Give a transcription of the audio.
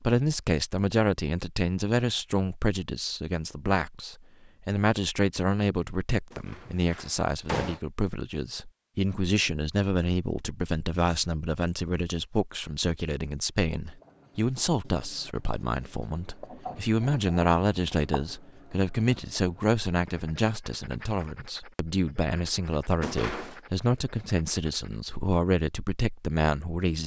But in this case the majority entertains a very strong prejudice against the blacks, and the magistrates are unable to protect them in the exercise of their legal privileges. The Inquisition has never been able to prevent a vast number of anti-religious books from circulating in Spain. "You insult us," replied my informant, "if you imagine that our legislators could have committed so gross an act of injustice and intolerance, subdued by any single authority, as not to contain citizens who are ready to protect the man who raises